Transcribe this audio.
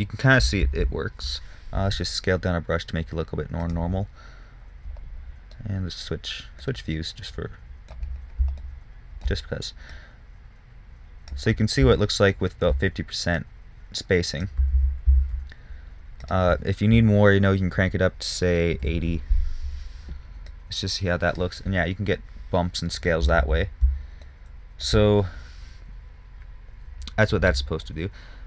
You can kind of see it works. Let's just scale down our brush to make it look a bit more normal. And let's switch views just because. So you can see what it looks like with about 50% spacing. If you need more, you can crank it up to say 80. Let's just see how that looks. And yeah, you can get bumps and scales that way. So that's what that's supposed to do.